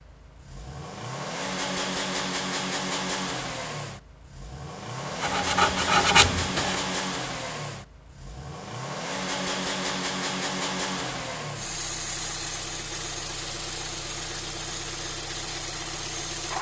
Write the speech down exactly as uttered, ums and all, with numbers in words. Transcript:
(no speech)